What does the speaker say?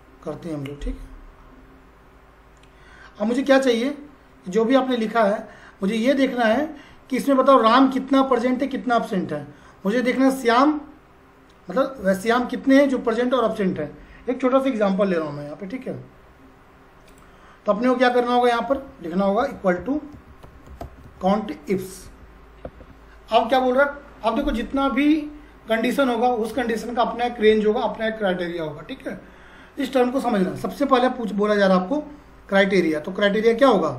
करते हैं हम लोग, ठीक है। अब मुझे क्या चाहिए, जो भी आपने लिखा है मुझे ये देखना है कि इसमें बताओ राम कितना प्रेजेंट है कितना एब्सेंट है। मुझे देखना है श्याम, मतलब श्याम कितने हैं जो प्रेजेंट और एब्सेंट है। एक छोटा सा एग्जांपल ले रहा हूं मैं यहाँ पे, ठीक है। तो अपने को क्या करना होगा, यहाँ पर लिखना होगा इक्वल टू काउंट इफ्स। अब क्या बोल रहा है, अब देखो जितना भी कंडीशन होगा उस कंडीशन का अपना एक रेंज होगा, अपना एक क्राइटेरिया होगा, ठीक है। इस टर्म को समझना, सबसे पहले बोला जा रहा है आपको क्राइटेरिया। तो क्राइटेरिया क्या होगा,